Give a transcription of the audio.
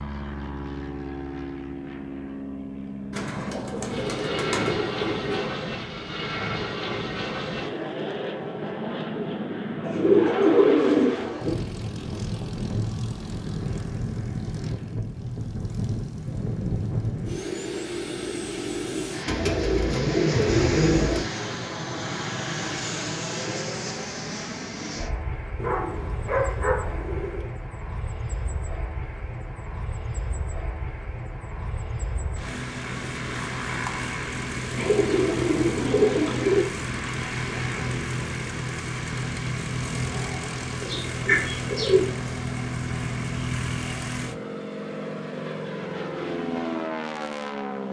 (no speech)